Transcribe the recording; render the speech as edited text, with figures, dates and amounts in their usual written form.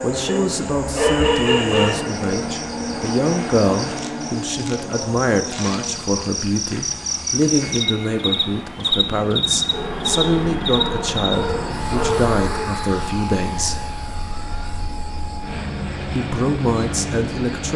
When she was about 13 years of age, a young girl, whom she had admired much for her beauty, living in the neighborhood of her parents, suddenly got a child, which died after a few days. The bromides and electricity